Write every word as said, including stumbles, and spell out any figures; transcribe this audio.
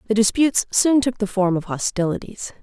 The disputes soon took the form of hostilities.